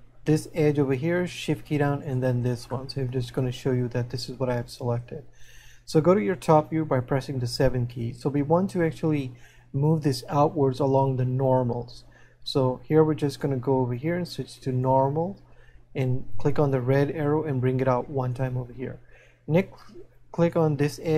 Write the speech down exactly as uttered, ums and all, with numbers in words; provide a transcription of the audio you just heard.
this edge over here, shift key down, and then this one. So I'm just going to show you that this is what I have selected. So go to your top view by pressing the seven key. So we want to actually move this outwards along the normals. So here we're just going to go over here and switch to normal and click on the red arrow and bring it out one time over here. Next, click on this edge